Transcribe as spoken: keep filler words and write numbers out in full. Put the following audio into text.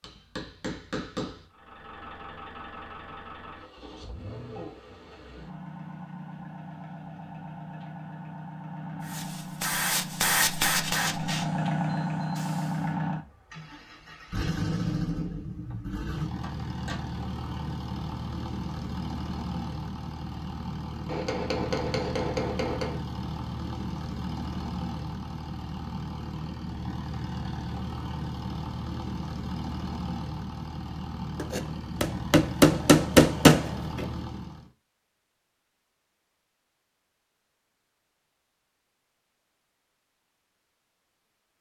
(no speech)